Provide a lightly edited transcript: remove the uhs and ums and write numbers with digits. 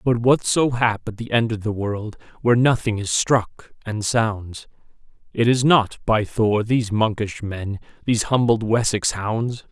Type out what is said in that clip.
But what so hap at the end of the world, where nothing is struck and sounds? It is not, by Thor, these monkish men, these humbled Wessex hounds,